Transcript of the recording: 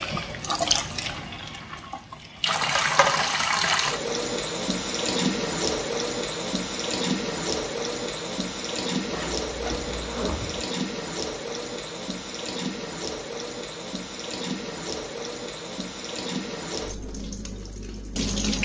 (no speech)